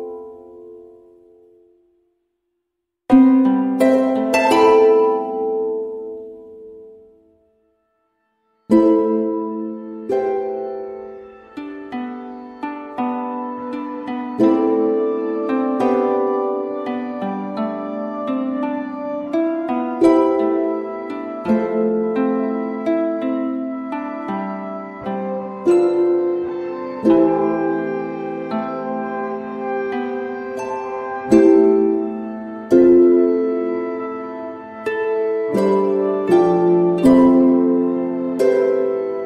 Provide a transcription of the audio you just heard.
(no speech)